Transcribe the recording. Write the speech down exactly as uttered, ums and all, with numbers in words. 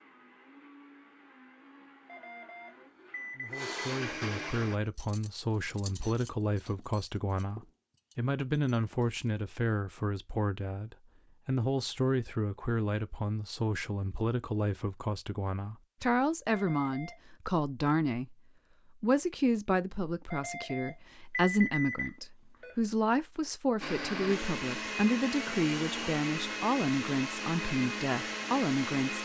The whole story threw a queer light upon the social and political life of Costaguana. It might have been an unfortunate affair for his poor dad, and the whole story threw a queer light upon the social and political life of Costaguana. Charles Evrémonde, called Darnay, was accused by the public prosecutor as an emigrant, whose life was forfeit to the Republic under the decree which banished all emigrants on pain of death. All emigrants